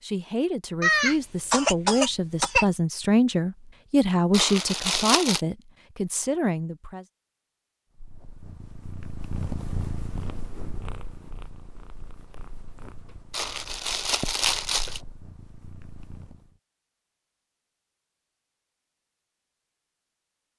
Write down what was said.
She hated to refuse the simple wish of this pleasant stranger, yet how was she to comply with it, considering the present?